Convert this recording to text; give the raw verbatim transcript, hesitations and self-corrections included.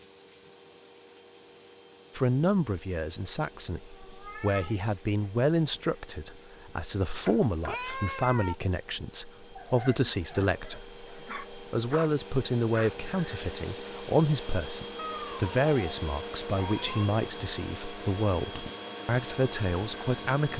for a number of years in Saxony, where he had been well instructed as to the former life and family connections of the deceased elector, as well as put in the way of counterfeiting on his person the various marks by which he might deceive the world. Dragged their tails quite amicably